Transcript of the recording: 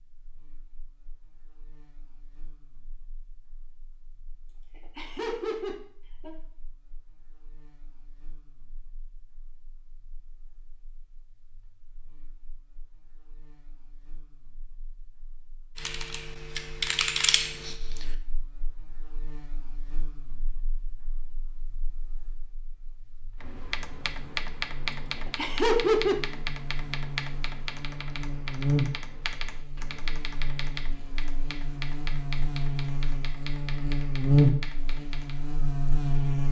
(no speech)